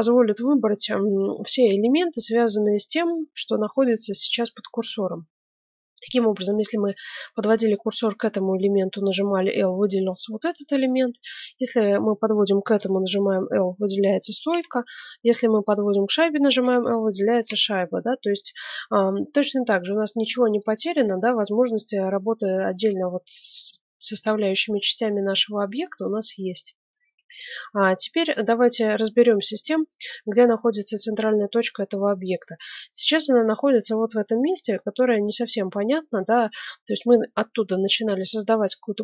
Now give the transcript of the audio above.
позволит выбрать все элементы, связанные с тем, что находится сейчас под курсором. Таким образом, если мы подводили курсор к этому элементу, нажимали L, выделился вот этот элемент. Если мы подводим к этому, нажимаем L, выделяется стойка. Если мы подводим к шайбе, нажимаем L, выделяется шайба. Да? То есть точно так же у нас ничего не потеряно. Да? Возможности работы отдельно вот с составляющими частями нашего объекта у нас есть. Теперь давайте разберемся с тем, где находится центральная точка этого объекта. Сейчас она находится вот в этом месте, которое не совсем понятно, да, то есть мы оттуда начинали создавать какую-то